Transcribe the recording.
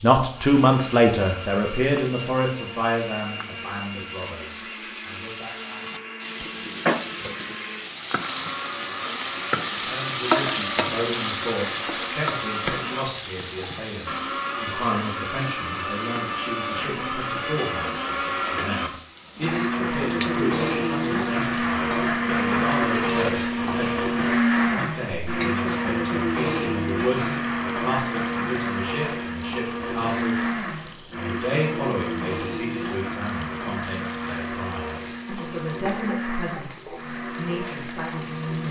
Not 2 months later, there appeared in the forests of Bayazan a band of robbers. Testing the generosity of the assailant, inquiring of the Frenchman, they learned that she was a ship of 24 now. This appeared to be one day, it was spent in feasting in the woods, masters losing the ship and the ship castled, and the day following they proceeded to examine the contents of their prize. Was there a definite presence, nature silently